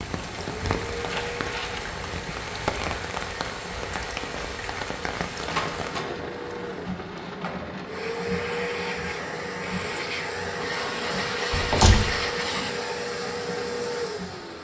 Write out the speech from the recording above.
(no speech)